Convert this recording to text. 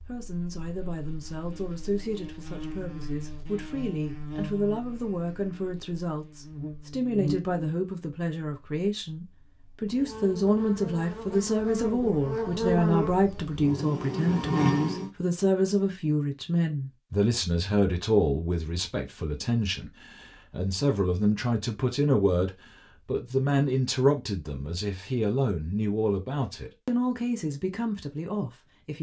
Persons, either by themselves or associated for such purposes, would freely, and for the love of the work and for its results, stimulated by the hope of the pleasure of creation, produce those ornaments of life for the service of all, which they are now bribed to produce or pretend to produce for the service of a few rich men. The listeners heard it all with respectful attention, and several of them tried to put in a word, but the man interrupted them as if he alone knew all about it. In all cases, be comfortably off.